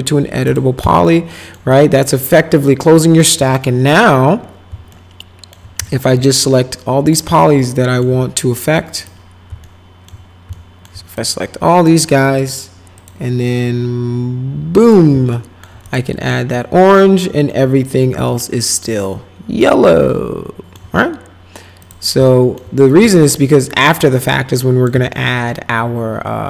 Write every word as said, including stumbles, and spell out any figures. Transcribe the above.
to an editable poly, right? That's effectively closing your stack. And now if I just select all these polys that I want to affect, so if I select all these guys and then boom, I can add that orange and everything else is still yellow, right? So the reason is because after the fact is when we're going to add our uh,